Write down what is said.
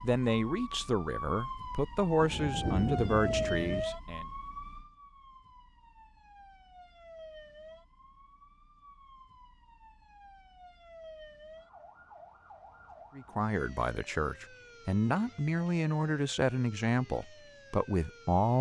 Then they reached the river, put the horses under the birch trees, and required by the church, and not merely in order to set an example, but with all